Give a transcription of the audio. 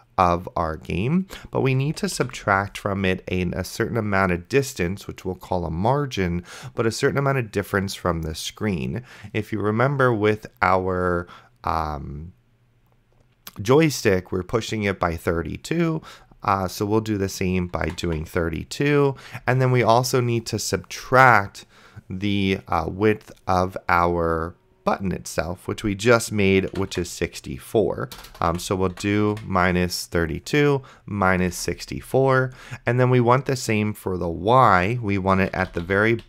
of our game, but we need to subtract from it a certain amount of distance, which we'll call a margin, but a certain amount of difference from the screen. If you remember with our joystick, we're pushing it by 32. So we'll do the same by doing 32. And then we also need to subtract the width of our button itself, which we just made, which is 64. So we'll do minus 32 minus 64. And then we want the same for the Y. We want it at the very